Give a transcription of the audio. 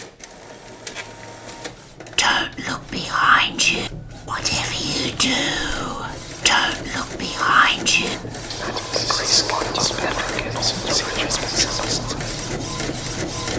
Don't look behind you. Whatever you do, don't look behind you.